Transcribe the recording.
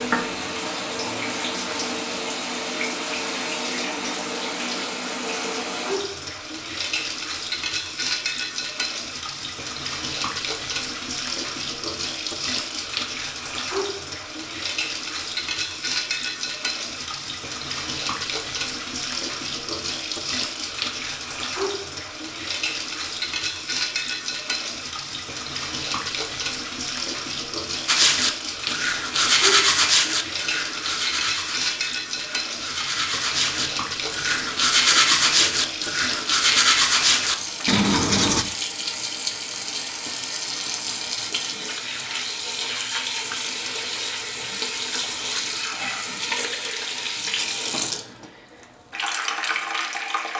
(no speech)